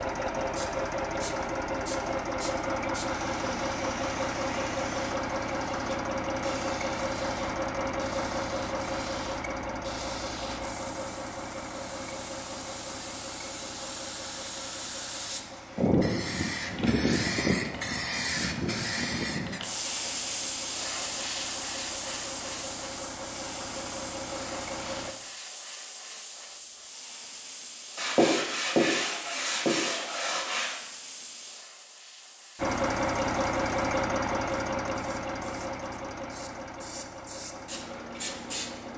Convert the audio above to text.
(no speech)